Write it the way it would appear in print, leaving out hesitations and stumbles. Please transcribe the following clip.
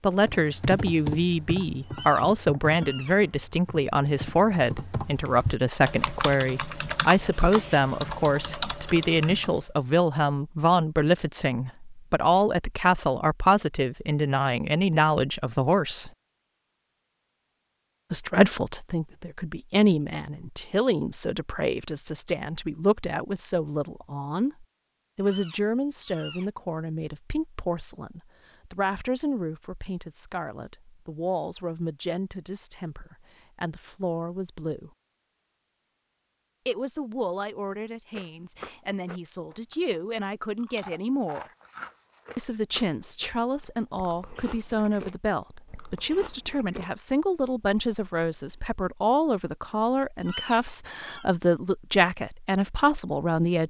The letters WVB are also branded very distinctly on his forehead, interrupted a second equerry. I suppose them, of course, to be the initials of Wilhelm von Berlifitzing, but all at the castle are positive in denying any knowledge of the horse. It was dreadful to think that there could be any man in Tilling so depraved as to stand to be looked at with so little on. There was a German stove in the corner made of pink porcelain. The rafters and roof were painted scarlet, the walls were of magenta distemper, and the floor was blue. It was the wool I ordered at Haynes, and then he sold it you, and I couldn't get any more. Piece of the chintz, trellis and all, could be sewn over the belt, but she was determined to have single little bunches of roses peppered all over the collar and cuffs of the jacket, and if possible round the edge